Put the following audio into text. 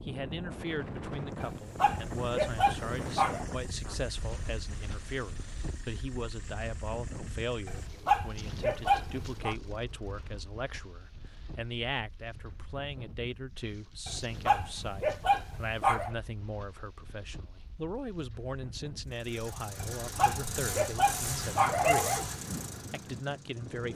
He had interfered between the couple and was, I am sorry to say, quite successful as an interferer, but he was a diabolical failure when he attempted to duplicate White's work as a lecturer, and the act, after playing a date or two, sank out of sight, and I have heard nothing more of her professionally. Leroy was born in Cincinnati, Ohio, October 3rd, 1873. I did not get him very